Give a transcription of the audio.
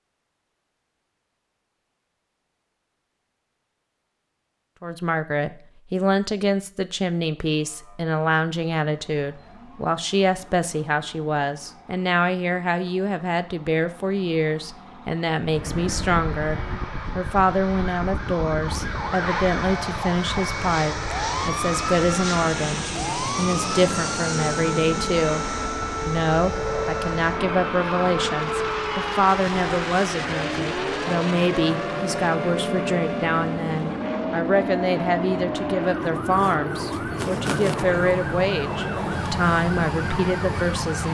towards Margaret. He leant against the chimney-piece in a lounging attitude, while she asked Bessie how she was. "And now I hear how you have had to bear for years, and that makes me stronger." Her father went out of doors, evidently to finish his pipe. "It's as good as an organ, and it's different from every day, too. No, I cannot give up Revelations. Her father never was a drunkard, though maybe he's got worse for drink now and then. I reckon they'd have either to give up their farms or to get fair rate of wage." Time I repeated the verses